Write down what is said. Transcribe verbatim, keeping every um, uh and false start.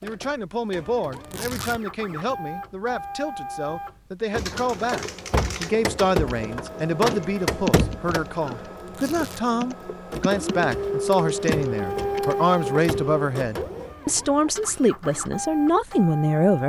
They were trying to pull me aboard, but every time they came to help me, the raft tilted so that they had to crawl back. She gave Star the reins, and above the beat of hoofs, heard her call, "Good luck, Tom." I glanced back and saw her standing there, her arms raised above her head. Storms and sleeplessness are nothing when they're over.